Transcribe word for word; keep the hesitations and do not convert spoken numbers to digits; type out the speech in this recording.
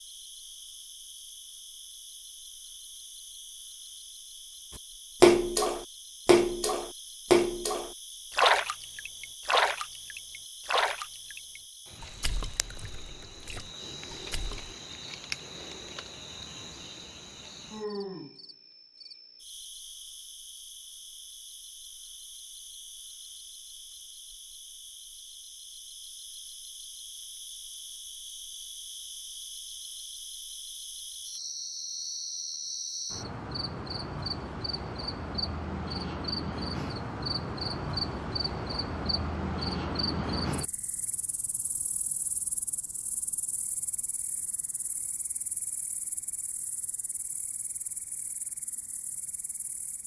(no speech)